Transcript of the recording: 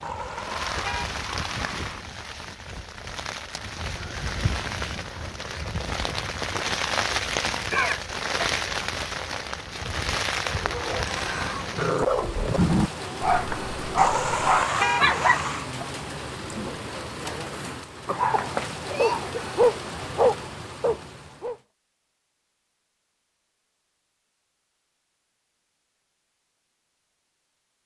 (no speech)